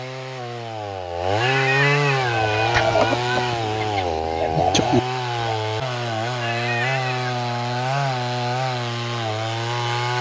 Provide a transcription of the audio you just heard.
(no speech)